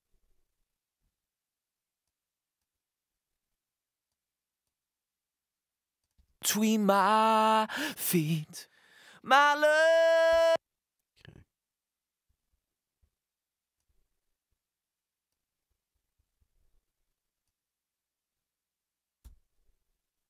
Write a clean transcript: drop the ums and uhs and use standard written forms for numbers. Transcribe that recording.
Between my feet, my love. Okay.